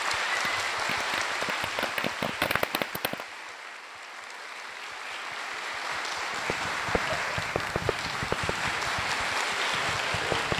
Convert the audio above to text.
(no speech)